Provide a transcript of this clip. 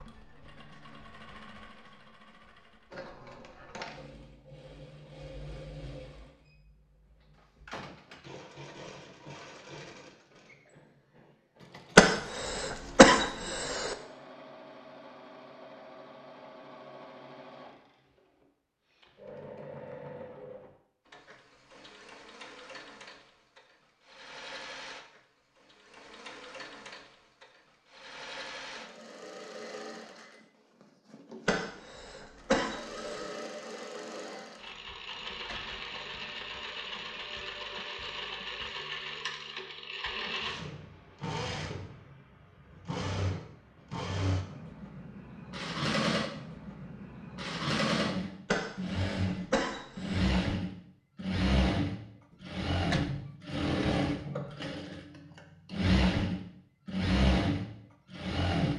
(no speech)